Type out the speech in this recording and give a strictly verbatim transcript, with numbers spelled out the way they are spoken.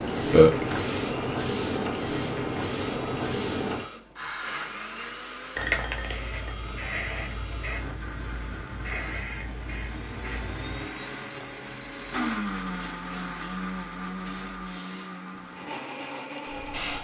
But